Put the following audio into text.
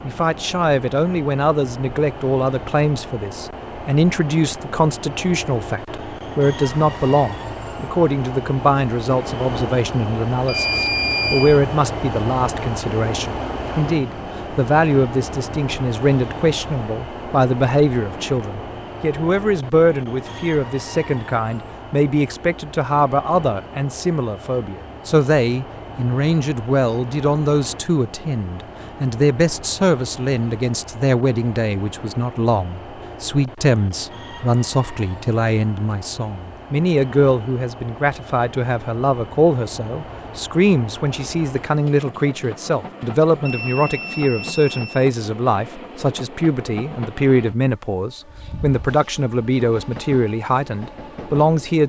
We fight shy of it only when others neglect all other claims for this, and introduce the constitutional factor, where it does not belong, according to the combined results of observation and analysis, or where it must be the last consideration. Indeed, the value of this distinction is rendered questionable by the behaviour of children. Yet whoever is burdened with fear of this second kind may be expected to harbour other and similar phobia. So they, in ranged well, did on those two attend, and their best service lend against their wedding day, which was not long. Sweet Thames, run softly till I end my song. Many a girl who has been gratified to have her lover call her so, screams when she sees the cunning little creature itself. The development of neurotic fear of certain phases of life, such as puberty and the period of menopause, when the production of libido is materially heightened, belongs here